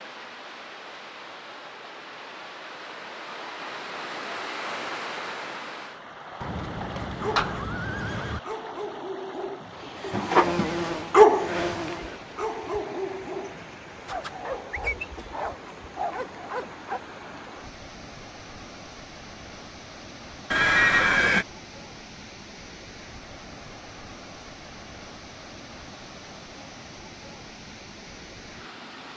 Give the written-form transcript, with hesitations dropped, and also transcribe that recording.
(no speech)